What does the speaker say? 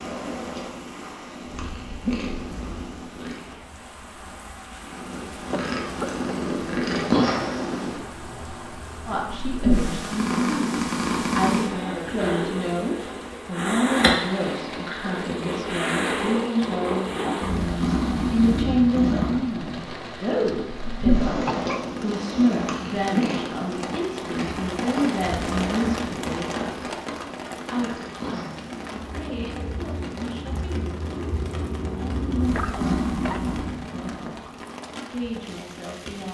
What she owes. I think I have a clothes, you know. The worst of comfort this way, being told in the chambers on. Oh, said Oliver, whose smirk vanished on the instant before that newspaper. Cage myself